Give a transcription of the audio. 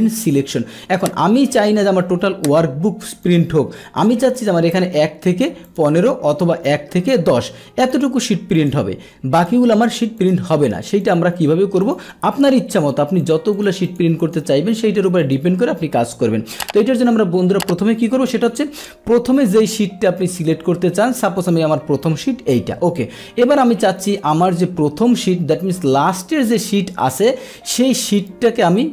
Selection. এখন আমি চাই না যে আমার টোটাল ওয়ার্কবুক প্রিন্ট হোক, আমি চাচ্ছি যে আমার এখানে 1 থেকে 15 অথবা 1 থেকে 10 এতটুকু শিট প্রিন্ট হবে, বাকিগুলো আমার শিট প্রিন্ট হবে না। সেইটা আমরা কিভাবে করব, আপনার ইচ্ছা মতো আপনি যতগুলো শিট প্রিন্ট করতে চাইবেন সেইটার উপরে ডিপেন্ড করে আপনি কাজ করবেন। তো এটার জন্য আমরা বন্ধুরা প্রথমে কি করব, সেটা হচ্ছে প্রথমে যেই শিটটা আপনি সিলেক্ট করতে চান, সাপোজ আমি আমার প্রথম শিট এইটা, ওকে। এবার আমি চাচ্ছি আমার যে প্রথম শিট, দ্যাট মিনস লাস্টের যে শিট আছে সেই শিটটাকে আমি